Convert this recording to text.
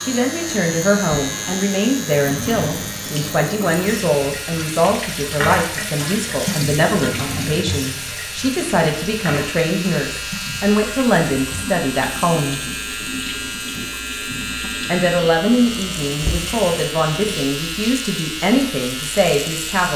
She then returned to her home and remained there until, being 21 years old and resolved to give her life to some useful and benevolent occupation, she decided to become a trained nurse and went to London to study that calling. And at 11 in the evening, he was told that von Bissing refused to do anything to save his cavalry.